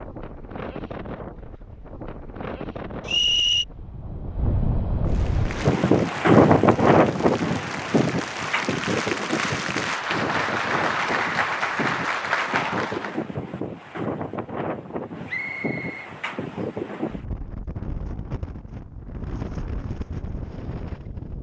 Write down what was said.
(no speech)